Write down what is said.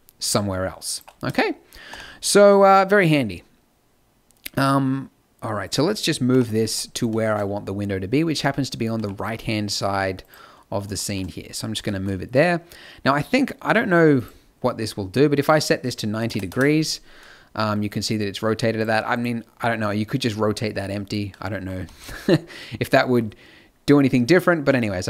somewhere else. Okay, so very handy. All right, so let's just move this to where I want the window to be, which happens to be on the right-hand side of the scene here. So I'm just going to move it there. Now, I don't know what this will do, but if I set this to 90 degrees, you can see that it's rotated at that. I mean, I don't know. You could just rotate that empty. I don't know if that would do anything different, but anyways,